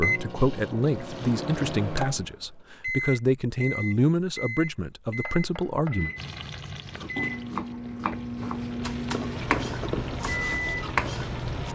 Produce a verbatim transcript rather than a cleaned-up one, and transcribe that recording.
to quote at length these interesting passages, because they contain a luminous abridgment of the principal argument.